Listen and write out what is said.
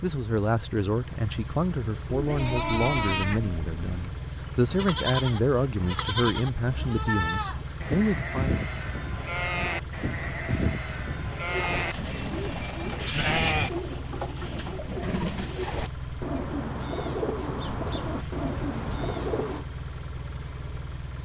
This was her last resort, and she clung to her forlorn hope longer than many would have done. The servants adding their arguments to her impassioned appeals, only to find...